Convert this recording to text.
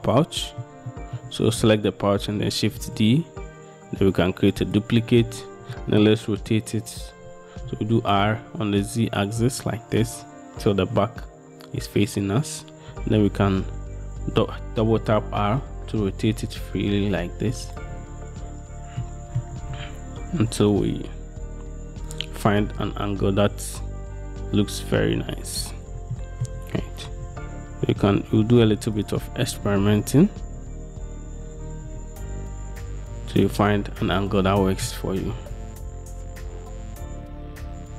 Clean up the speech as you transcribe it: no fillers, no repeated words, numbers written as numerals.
pouch. So select the pouch and then Shift D. Then we can create a duplicate. Then let's rotate it. So we do R on the Z axis like this till the back is facing us. Then we can double tap R to rotate it freely like this until we find an angle that looks very nice. Right. We'll do a little bit of experimenting till you find an angle that works for you.